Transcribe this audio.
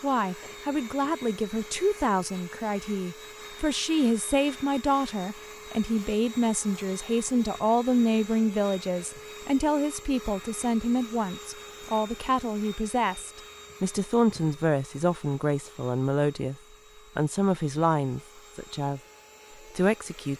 "Why, I would gladly give her 2,000, cried he, "for she has saved my daughter." And he bade messengers hasten to all the neighboring villages, and tell his people to send him at once all the cattle he possessed. Mr. Thornton's verse is often graceful and melodious, and some of his lines, such as, "To execute